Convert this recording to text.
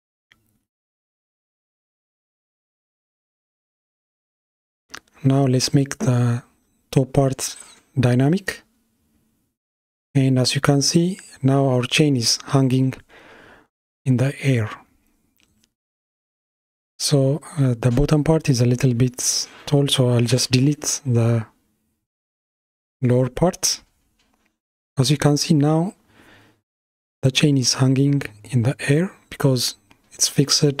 Now let's make the top part dynamic. And as you can see, now our chain is hanging in the air. So the bottom part is a little bit tall, so I'll just delete the lower part. As you can see now, the chain is hanging in the air because it's fixed